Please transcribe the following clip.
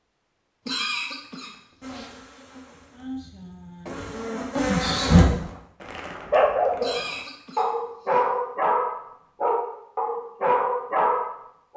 (no speech)